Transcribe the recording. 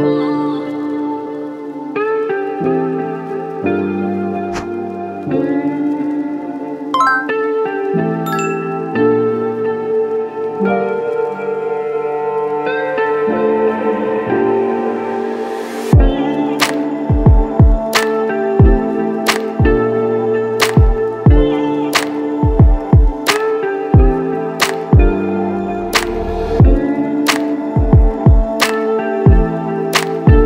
(no speech)